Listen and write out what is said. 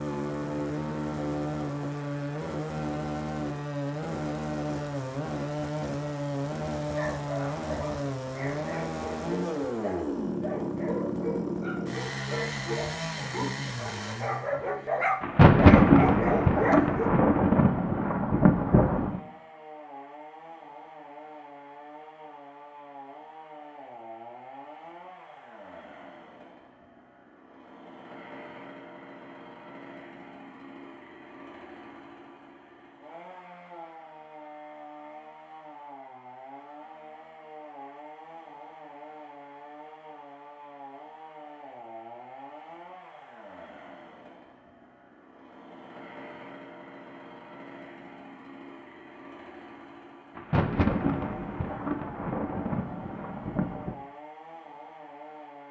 (no speech)